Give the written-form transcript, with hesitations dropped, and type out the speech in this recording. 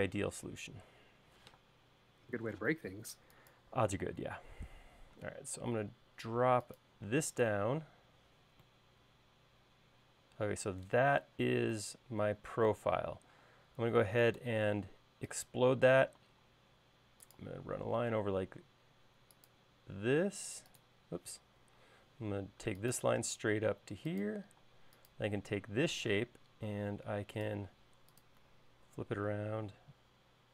ideal solution. Good way to break things. Odds are good, yeah. All right, so I'm going to drop this down. Okay, so that is my profile. I'm going to go ahead and explode that. I'm going to run a line over like this. Oops. I'm going to take this line straight up to here. I can take this shape and I can flip it around